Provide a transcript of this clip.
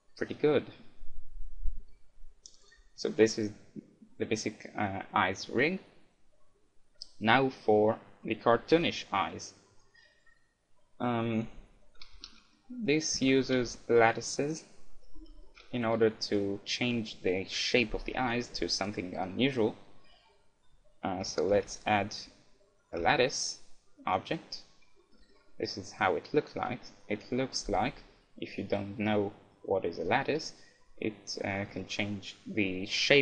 pretty good. So this is the basic eyes ring. Now for the cartoonish eyes. This uses lattices in order to change the shape of the eyes to something unusual. So let's add a lattice object. This is how it looks like. It looks like, if you don't know what is a lattice, it can change the shape